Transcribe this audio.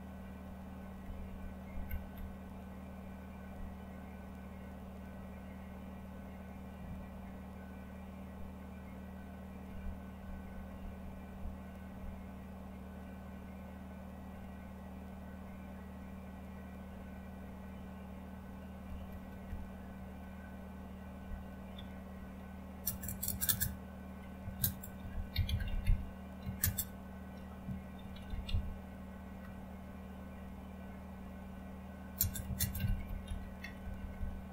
(no speech)